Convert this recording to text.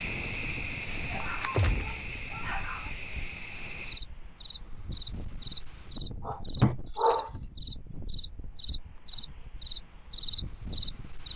(no speech)